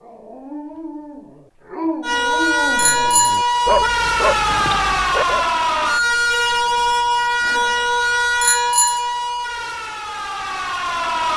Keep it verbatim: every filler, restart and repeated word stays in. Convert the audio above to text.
(no speech)